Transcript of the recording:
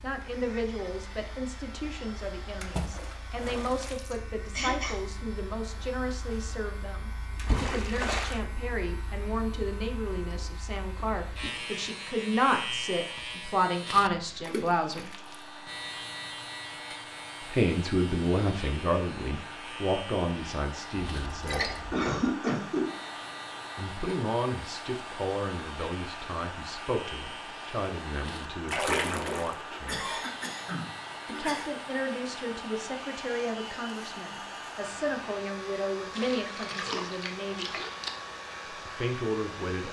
Not individuals, but institutions are the enemies, and they most afflict the disciples who the most generously serve them. She could nurse Champ Perry and warm to the neighborliness of Sam Clark, but she could not sit applauding honest Jim Blauser. Haynes, who had been laughing guardedly, walked on beside Stephen and said, and putting on his stiff collar and rebellious tie, he spoke to them, chiding them into his game walk chair. The captain introduced her to the secretary of a congressman, a cynical young widow with many acquaintances in the Navy. A faint odor of wetted